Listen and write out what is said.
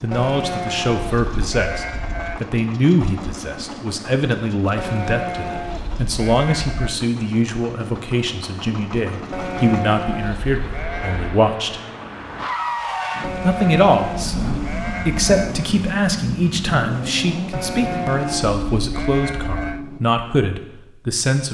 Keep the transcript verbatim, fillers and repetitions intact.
The knowledge that the chauffeur possessed, that they knew he possessed, was evidently life and death to them, and so long as he pursued the usual avocations of Jimmy Day, he would not be interfered with, only watched. Nothing at all, except to keep asking each time if she could speak. The car itself was a closed car, not hooded. The sense of